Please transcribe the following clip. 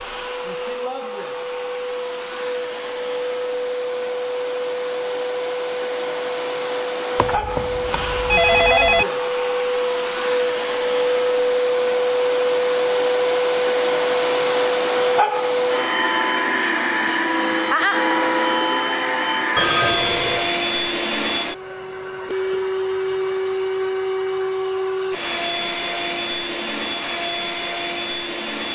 And she loves it.